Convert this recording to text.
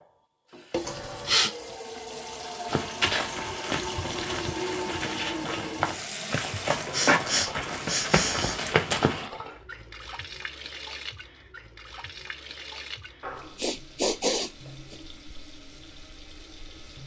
(no speech)